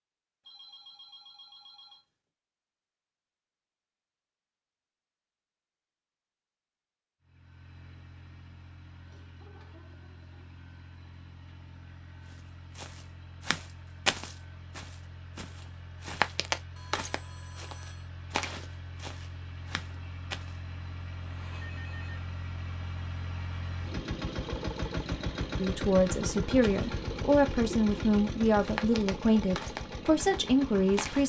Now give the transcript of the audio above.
Towards a superior, or a person with whom we are but little acquainted. For such inquiries